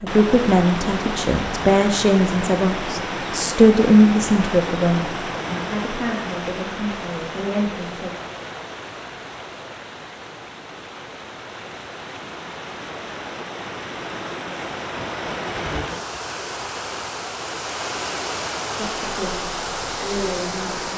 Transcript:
A group of men in tattered shirts, bare shins and sabots stood in the centre of the room, and had about them a big company in the entrance of Chapter 4. Early in March